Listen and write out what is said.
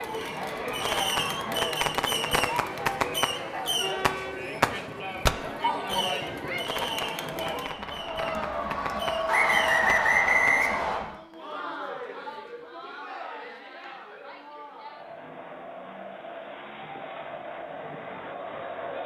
(no speech)